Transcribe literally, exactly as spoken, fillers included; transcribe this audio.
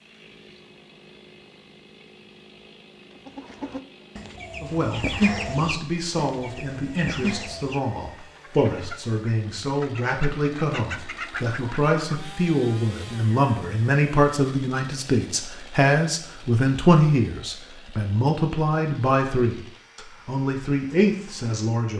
Wealth must be solved in the interests of all. Forests are being so rapidly cut off that the price of fuel wood and lumber in many parts of the United States has, within twenty years, been multiplied by three. Only three-eighths as large a